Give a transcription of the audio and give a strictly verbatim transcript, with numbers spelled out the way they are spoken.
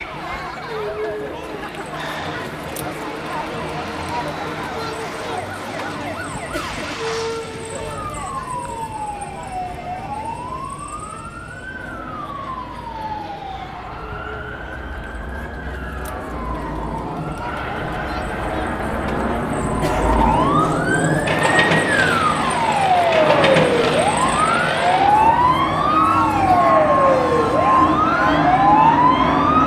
(no speech)